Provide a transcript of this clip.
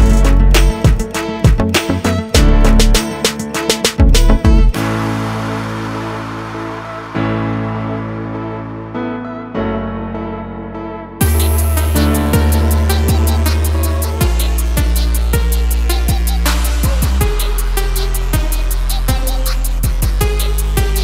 (no speech)